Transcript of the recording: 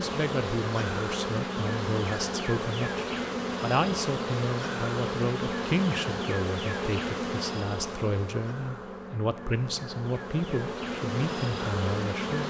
This beggar here, my horse, though hast spoken much, but I sought to know by what road a king should go when he taketh his last royal journey, and what princes and what people should meet him upon our shore.